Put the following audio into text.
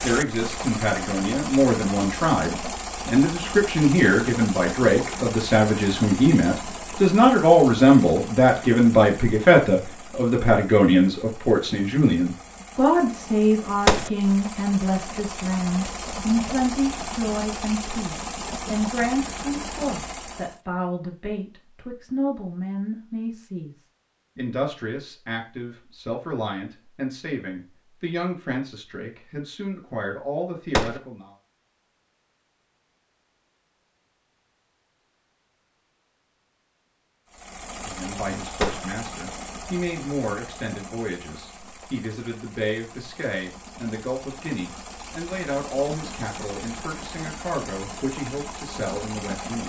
There exists in Patagonia more than one tribe, and the description here given by Drake of the savages whom he met does not at all resemble that given by Pigafetta of the Patagonians of Port St. Julian. God save our King and bless this land, in plenty, joy, and peace, and grant henceforth that foul debate 'twixt noble men may cease. Industrious, active, self-reliant, and saving, the young Francis Drake had soon acquired all the theoretical knowledge by his first master. He made more extended voyages. He visited the Bay of Biscay and the Gulf of Guinea, and laid out all his capital in purchasing a cargo which he hoped to sell in the West Indies.